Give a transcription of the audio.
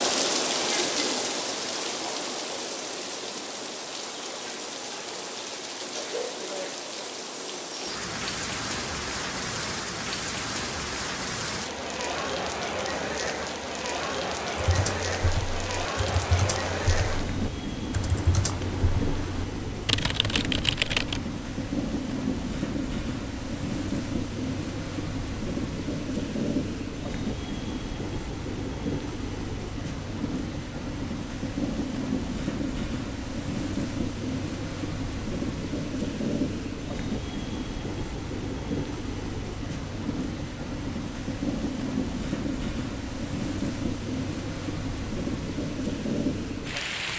(no speech)